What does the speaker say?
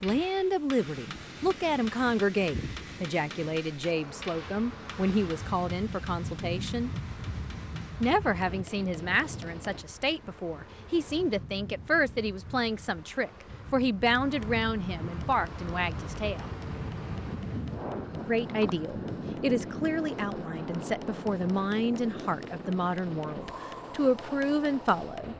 "Land of liberty! Look at 'em congregate!" ejaculated Jabe Slocum, when he was called in for consultation. Never having seen his master in such a state before, he seemed to think at first that he was playing some trick, for he bounded round him and barked and wagged his tail. Great ideal! It is clearly outlined and set before the mind and heart of the modern world, to approve and follow.